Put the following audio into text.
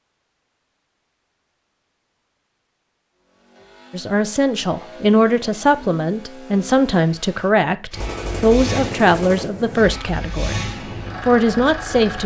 Are essential in order to supplement, and sometimes to correct, those of travelers of the first category, for it is not safe to